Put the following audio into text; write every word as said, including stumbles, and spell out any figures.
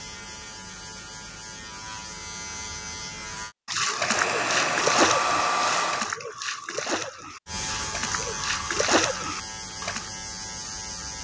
(no speech)